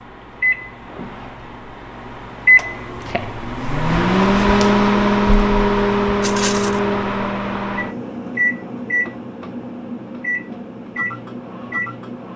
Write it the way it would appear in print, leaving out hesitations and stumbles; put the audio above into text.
Okay.